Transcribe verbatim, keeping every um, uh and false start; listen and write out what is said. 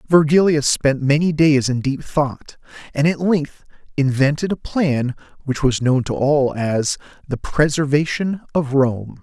Virgilius spent many days in deep thought, and at length invented a plan which was known to all as the preservation of Rome.